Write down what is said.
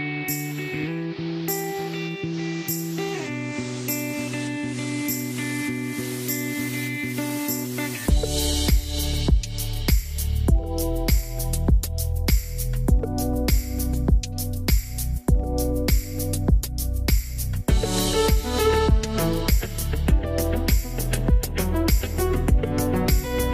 (no speech)